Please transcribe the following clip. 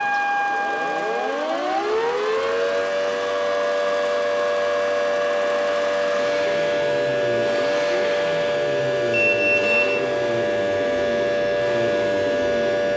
(no speech)